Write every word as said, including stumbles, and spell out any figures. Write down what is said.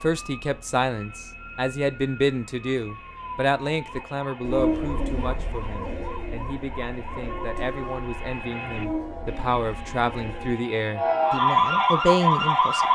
First he kept silence, as he had been bidden to do, but at length the clamor below proved too much for him, and he began to think that everyone was envying him the power of traveling through the air. The man, obeying the impulse of